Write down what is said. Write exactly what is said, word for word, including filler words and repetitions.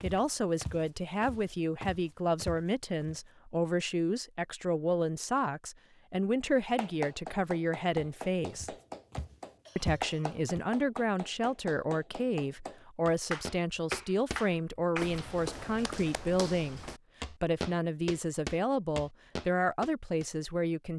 It also is good to have with you heavy gloves or mittens, overshoes, extra woolen socks, and winter headgear to cover your head and face. Protection is an underground shelter or cave, or a substantial steel-framed or reinforced concrete building. But if none of these is available, there are other places where you can